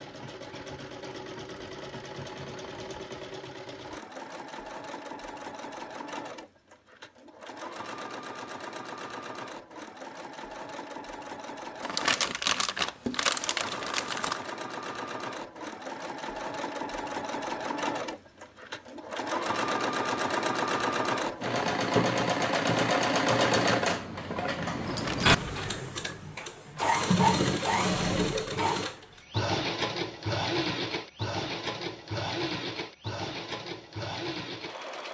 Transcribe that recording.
(no speech)